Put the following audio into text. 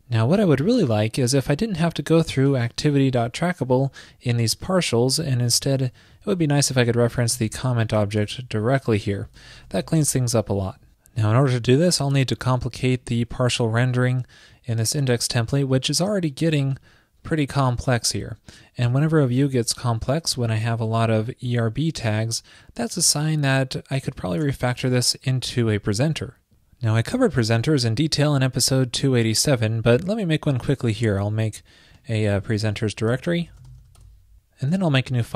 Now what I would really like is if I didn't have to go through activity.trackable in these partials, and instead it would be nice if I could reference the comment object directly here. That cleans things up a lot. Now in order to do this, I'll need to complicate the partial rendering in this index template, which is already getting pretty complex here. And whenever a view gets complex, when I have a lot of ERB tags, that's a sign that I could probably refactor this into a presenter. Now I covered presenters in detail in episode 287, but let me make one quickly here. I'll make a presenters directory, and then I'll make a new file.